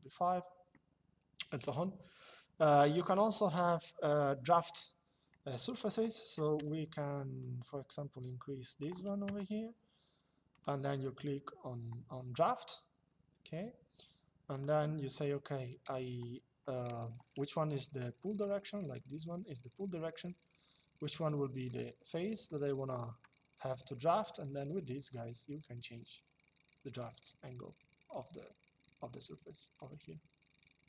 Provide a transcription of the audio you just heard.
b5, and so on. You can also have draft surfaces, so we can, for example, increase this one over here, and then you click on draft, okay, and then you say, okay, which one is the pull direction? Like this one is the pull direction. Which one will be the face that I wanna have to draft? And then with these guys, you can change the draft angle of the surface over here.